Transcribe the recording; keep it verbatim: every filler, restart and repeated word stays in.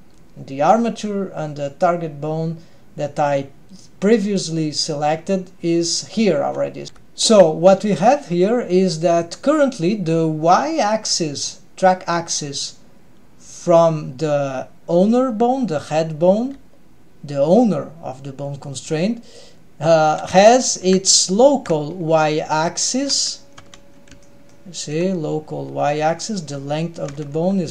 the armature and the target bone that I previously selected is here already. So what we have here is that currently the y-axis, track axis from the owner bone, the head bone, the owner of the bone constraint, uh, has its local y-axis. See, local y-axis, the length of the bone is